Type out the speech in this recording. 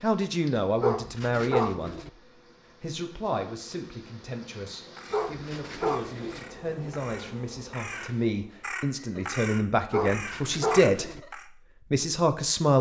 How did you know I wanted to marry anyone? His reply was simply contemptuous, given in a pause in which he turned his eyes from Mrs. Harker to me, instantly turning them back again. Well, she's dead. Mrs. Harker smiled